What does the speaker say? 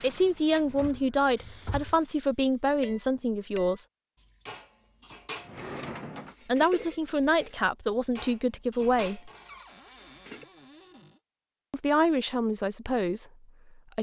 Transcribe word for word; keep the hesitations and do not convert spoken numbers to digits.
It seems the young woman who died had a fancy for being buried in something of yours. And now he's looking for a nightcap that wasn't too good to give away. The Irish Hamleys, I suppose. I